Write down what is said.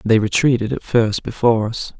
They retreated at first before us,